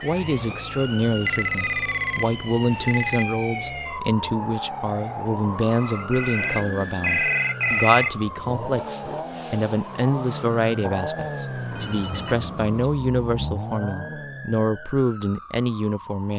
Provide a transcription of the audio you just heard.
White is extraordinarily frequent. White woolen tunics and robes, into which are woven bands of brilliant color, abound. God to be complex and of an endless variety of aspects, to be expressed by no universal formula, nor approved in any uniform manner.